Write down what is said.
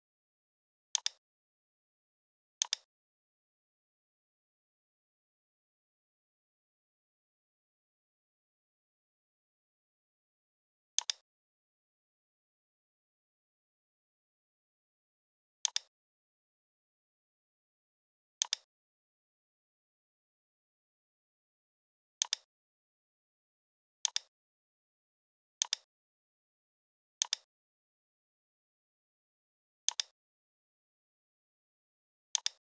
(no speech)